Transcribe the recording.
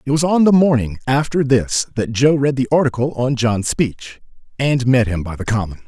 It was on the morning after this that Joe read the article on John's speech and met him by the Common.